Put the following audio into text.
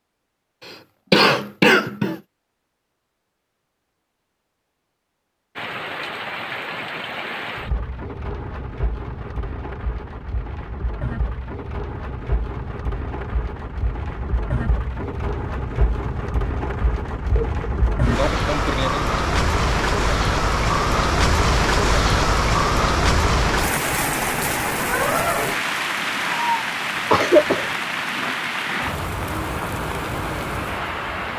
(no speech)